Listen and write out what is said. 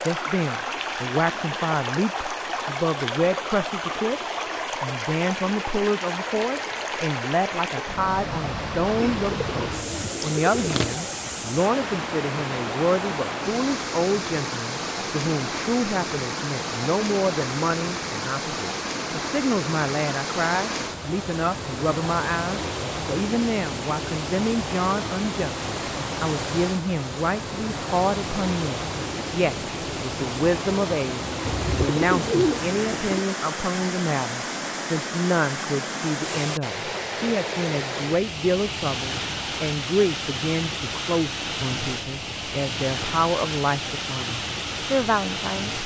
Just then, the waxen fire leaped above the red crest of the cliff, and danced on the pillars of the forest, and leapt like a tide on the stones of the cliff. On the other hand, Lorna considered him a worthy but foolish old gentleman, to whom true happiness meant no more than money and opposition. "The signals, my lad!" I cried, leaping up and rubbing my eyes, for even now, while condemning John unjustly, I was giving him rightly hard upon me, yet, with the wisdom of age, renouncing any opinion upon the matter, since none could see the end of it. He had seen a great deal of trouble, and grief begins to close on people as their power of life declines. "Sir Valentine,